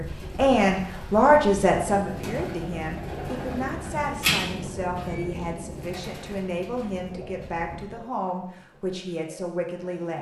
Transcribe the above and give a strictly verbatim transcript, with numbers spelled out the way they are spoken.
And largely that some appeared to him, he could not satisfy himself that he had sufficient to enable him to get back to the home which he had so wickedly left.